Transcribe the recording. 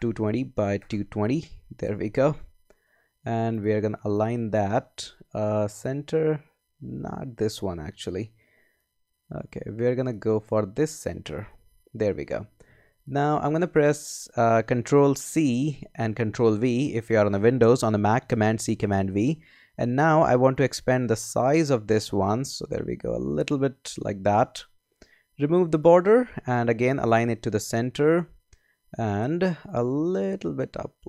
220 by 220. There we go. And we are going to align that center, not this one actually. Okay, we're going to go for this center. There we go. Now I'm going to press Control C and Control V if you are on the Windows. On the Mac, Command C, Command V. And now I want to expand the size of this one. So there we go, a little bit like that. Remove the border and again align it to the center and a little bit up